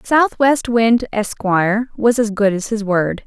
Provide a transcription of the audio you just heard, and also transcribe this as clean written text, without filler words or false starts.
Southwest Wind, Esquire, was as good as his word.